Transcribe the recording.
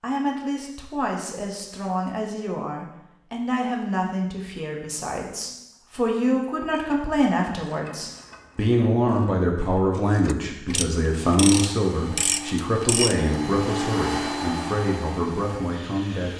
I am at least twice as strong as you are, and I have nothing to fear besides. For you could not complain afterwards. Being alarmed by their power of language, because they had found the silver, she crept away in a breathless hurry, and afraid how her breath might come back